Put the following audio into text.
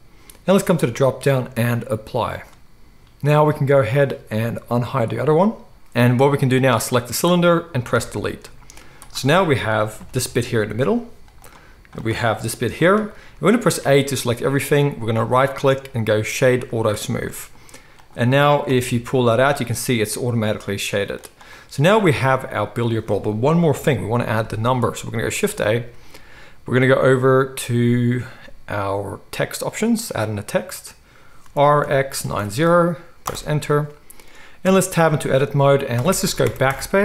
Now let's come to the drop down and apply. Now we can go ahead and unhide the other one. And what we can do now is select the cylinder and press delete. So now we have this bit here in the middle. We have this bit here. We're going to press A to select everything. We're going to right click and go shade auto smooth. And now if you pull that out, you can see it's automatically shaded. So now we have our billiard ball, but one more thing, we want to add the number. So we're going to go Shift A. We're going to go over to our text options, add in the text, RX90, press enter. And let's tab into edit mode and let's just go backspace.